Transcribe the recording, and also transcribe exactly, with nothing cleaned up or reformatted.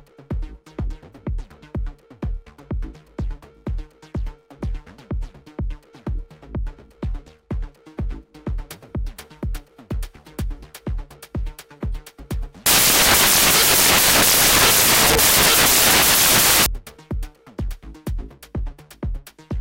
(no speech)